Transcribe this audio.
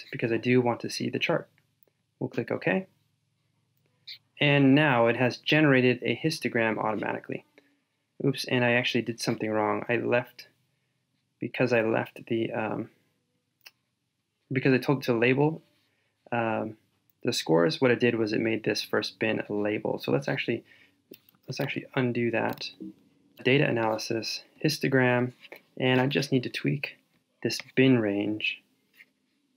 because I do want to see the chart. We'll click OK. And now it has generated a histogram automatically. Oops, and I actually did something wrong. Because I told it to label the scores, what it did was it made this first bin a label. So let's actually undo that. Data analysis, histogram, and I just need to tweak this bin range